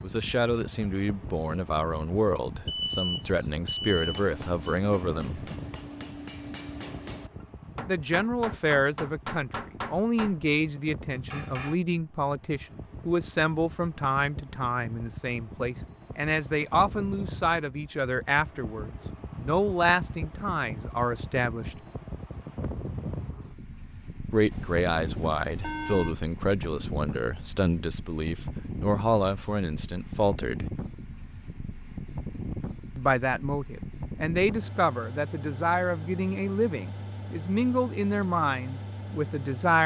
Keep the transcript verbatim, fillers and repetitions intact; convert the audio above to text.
It was a shadow that seemed to be born of our own world, some threatening spirit of Earth hovering over them. The general affairs of a country only engage the attention of leading politicians, who assemble from time to time in the same places, and as they often lose sight of each other afterwards, no lasting ties are established. Great gray eyes wide, filled with incredulous wonder, stunned disbelief, Norhala for an instant faltered. By that motive, and they discover that the desire of getting a living is mingled in their minds with the desire